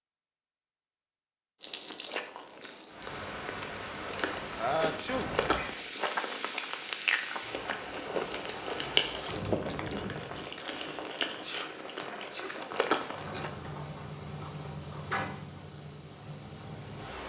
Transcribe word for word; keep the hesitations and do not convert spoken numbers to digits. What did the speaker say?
Uh, shoot.